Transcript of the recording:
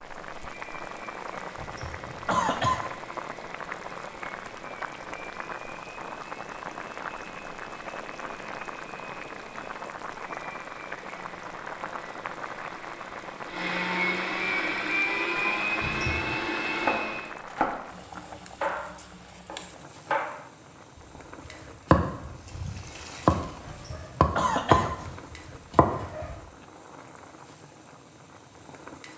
(no speech)